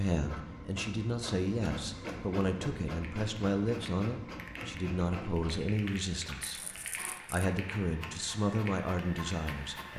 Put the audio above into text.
hand, and she did not say yes, but when I took it and pressed my lips on it, she did not oppose any resistance. I had the courage to smother my ardent desires